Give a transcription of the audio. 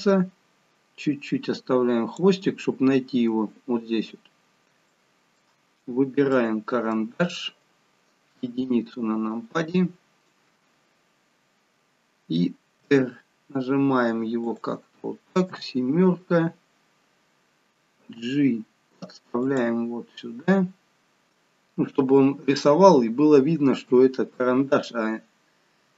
чуть-чуть оставляем хвостик, чтобы найти его вот здесь вот. Выбираем карандаш, единицу на нампаде и R. Нажимаем его как-то вот так, семерка, G подставляем вот сюда, ну, чтобы он рисовал и было видно, что это карандаш, а